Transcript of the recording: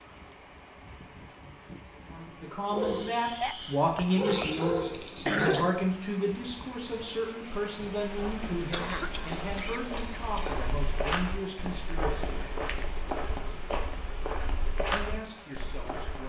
The commons that, walking in the fields, he had hearkened to the discourse of certain persons unknown to him, and had heard them talk of a most dangerous conspiracy. You ask yourselves,